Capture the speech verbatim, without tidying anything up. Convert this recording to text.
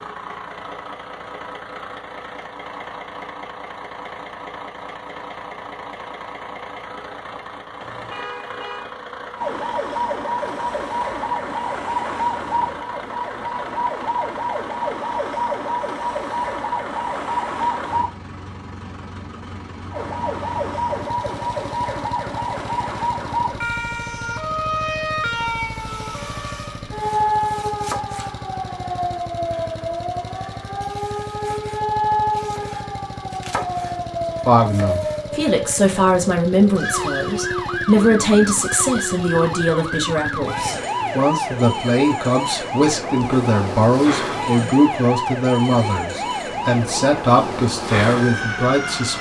Wagner. Felix, so far as my remembrance goes, never attained to success in the ordeal of bitter apples. Once the playing cubs whisked into their burrows, they grew close to their mothers, and sat up to stare with bright suspicion